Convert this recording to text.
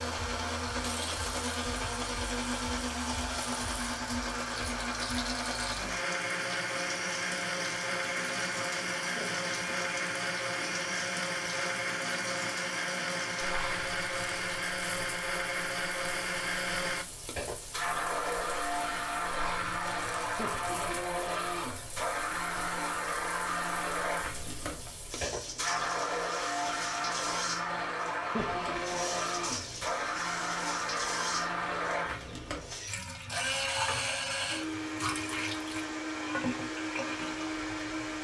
(no speech)